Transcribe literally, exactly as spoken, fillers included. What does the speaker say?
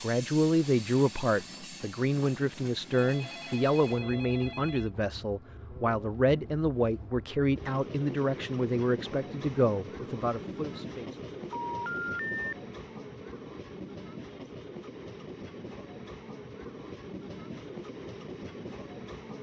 Gradually they drew apart, the green one drifting astern, the yellow one remaining under the vessel, while the red and the white were carried out in the direction where they were expected to go, with about a foot of space.